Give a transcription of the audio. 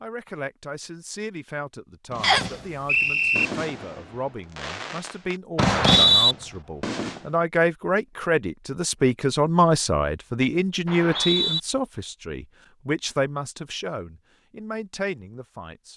I recollect I sincerely felt at the time that the arguments in favour of robbing me must have been almost unanswerable, and I gave great credit to the speakers on my side for the ingenuity and sophistry which they must have shown in maintaining the fights